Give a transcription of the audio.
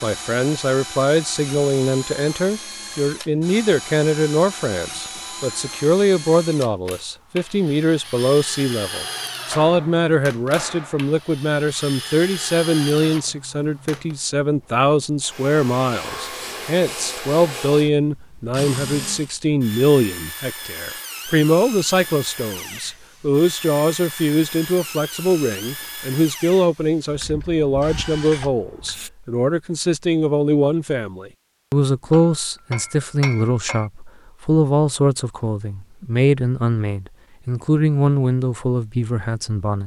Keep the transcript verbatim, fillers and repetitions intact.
"My friends," I replied, signaling them to enter, "you're in neither Canada nor France, but securely aboard the Nautilus, fifty meters below sea level." Solid matter had wrested from liquid matter some thirty-seven million six hundred fifty-seven thousand square miles, hence twelve billion nine hundred sixteen million hectare. Primo, the cyclostomes, whose jaws are fused into a flexible ring, and whose gill openings are simply a large number of holes, an order consisting of only one family. It was a close and stifling little shop, full of all sorts of clothing, made and unmade, including one window full of beaver hats and bonnets.